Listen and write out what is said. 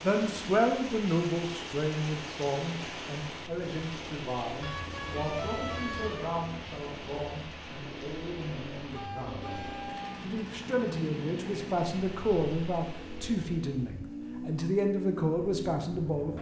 Then swell the noble strain with song and elegance divine, while provinces around shall form and all men become. To the extremity of which was fastened a cord of about 2 feet in length, and to the end of the cord was fastened a ball of